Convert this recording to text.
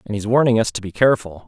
and he's warning us to be careful.